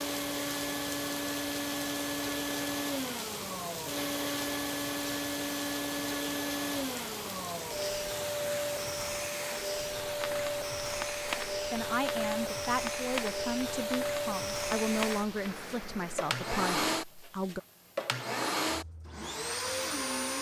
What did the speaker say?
Then I am that joy will come to be calm. I will no longer inflict myself upon you. I'll go.